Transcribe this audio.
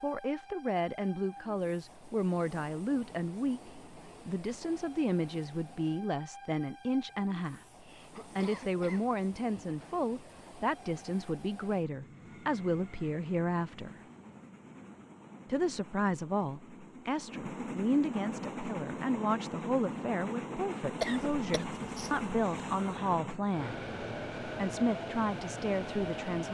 For if the red and blue colors were more dilute and weak, the distance of the images would be less than 1.5 inches. And if they were more intense and full, that distance would be greater, as will appear hereafter. To the surprise of all, Esther leaned against a pillar and watched the whole affair with perfect composure, not built on the hall plan. And Smith tried to stare through the translation